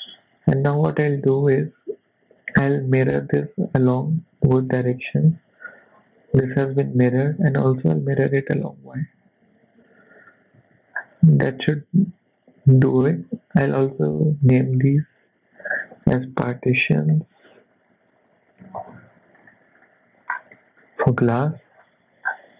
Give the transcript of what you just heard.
And now what I'll do is I'll mirror this along both directions. This has been mirrored, and also I'll mirror it along Y. That should do it. I'll also name these as partitions for glass.